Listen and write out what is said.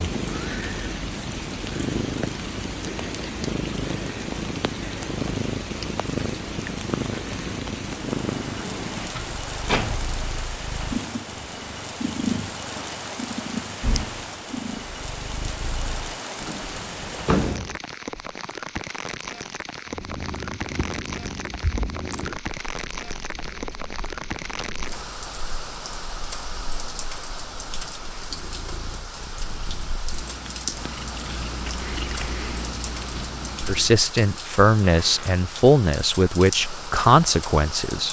Persistent firmness and fullness with which consequences